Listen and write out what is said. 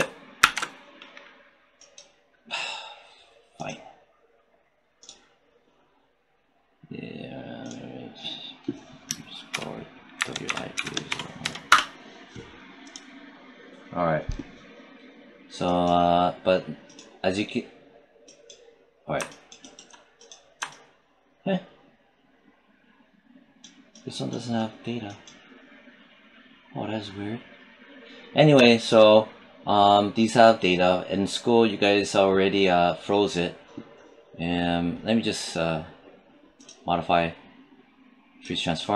Fine. Alright. So, but as you can. Alright. This one doesn't have data. Oh, that's weird. Anyway, so these have data. In school, you guys already froze it. And let me just modify freeze transform.